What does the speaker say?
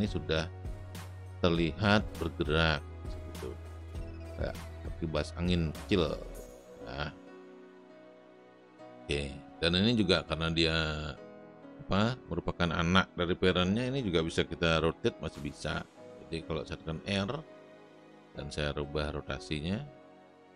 ini sudah terlihat bergerak gitu. Kayak akibat angin kecil. Nah. Oke, dan ini juga karena dia merupakan anak dari parentnya, ini juga bisa kita rotate, masih bisa. Jadi kalau saya tekan R dan saya rubah rotasinya,